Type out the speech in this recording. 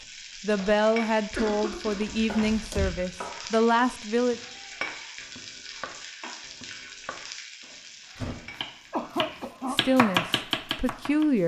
The bell had tolled for the evening service. The last village... Stillness, peculiar.